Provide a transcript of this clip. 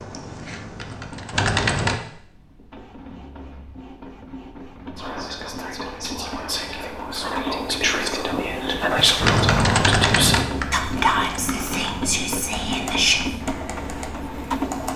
Sometimes the things you see in the ship